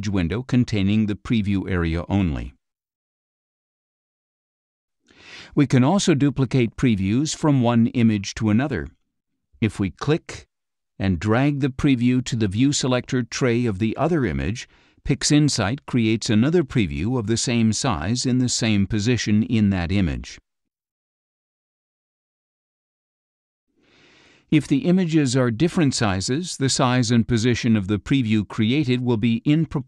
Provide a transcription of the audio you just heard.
window containing the preview area only. We can also duplicate previews from one image to another. If we click and drag the preview to the View Selector tray of the other image, PixInsight creates another preview of the same size in the same position in that image. If the images are different sizes, the size and position of the preview created will be in proportion